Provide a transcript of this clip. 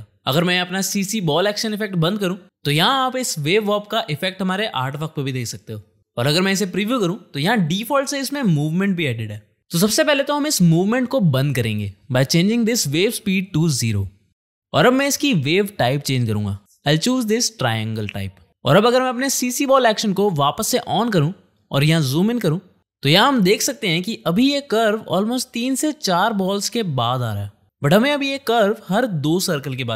अगर मैं अपना CC बॉल एक्शन इफेक्ट बंद करूं तो यहाँ आप इस वेव वॉप का इफेक्ट हमारे आर्ट वर्क पे भी देख सकते हो। और अगर मैं इसे प्रीव्यू करूं तो यहाँ डिफॉल्ट से इसमें मूवमेंट भी एडेड है। तो सबसे पहले तो हम इस मूवमेंट को बंद करेंगे by changing this wave speed to 0। और अब मैं इसकी वेव टाइप चेंज करूंगा। I choose this triangle type. और अब अगर मैं अपने CC बॉल एक्शन को वापस से ऑन करूं और यहाँ जूम इन करूं तो यहाँ हम देख सकते हैं कि अभी ये कर्व ऑलमोस्ट 3 से 4 बॉल्स के बाद आ रहा है, बट हमें अभी ये कर्व हर 2 सर्कल के बाद